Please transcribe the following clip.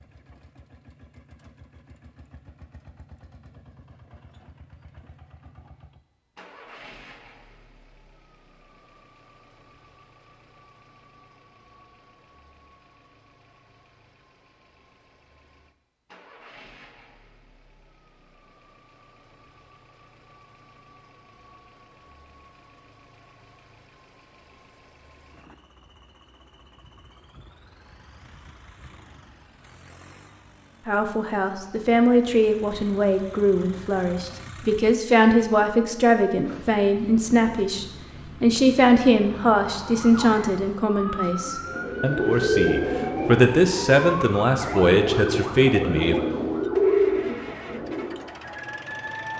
Powerful house, the family tree of Wotton Wade grew and flourished. Vickers found his wife extravagant, vain, and snappish, and she found him harsh, disenchanted, and commonplace. Land or sea, for that this 7th and last voyage had surfeited me